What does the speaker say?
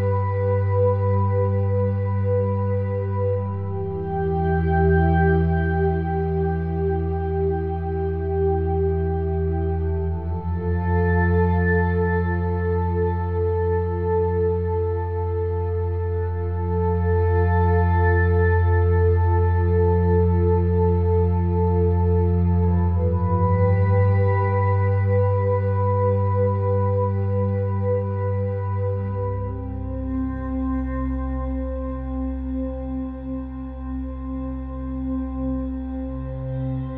(no speech)